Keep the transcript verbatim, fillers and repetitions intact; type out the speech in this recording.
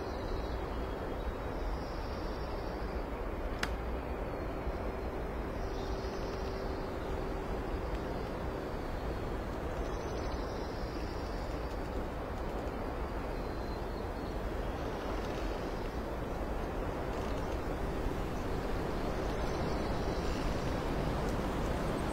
(no speech)